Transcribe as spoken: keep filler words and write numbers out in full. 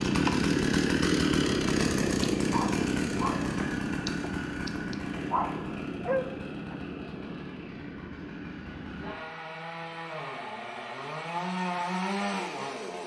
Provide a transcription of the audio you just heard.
(no speech)